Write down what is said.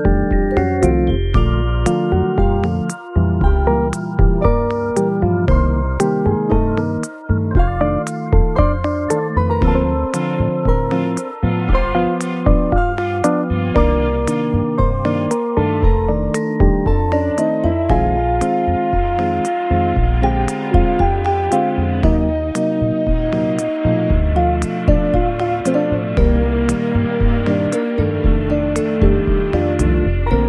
(no speech)